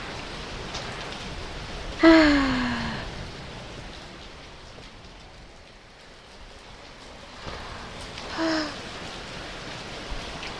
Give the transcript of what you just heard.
(no speech)